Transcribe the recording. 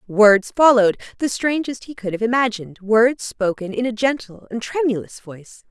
Words followed, the strangest he could have imagined, words spoken in a gentle and tremulous voice.